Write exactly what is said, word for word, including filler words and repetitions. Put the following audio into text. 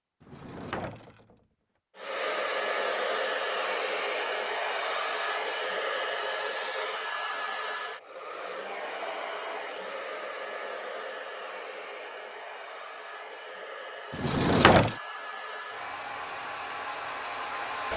(no speech)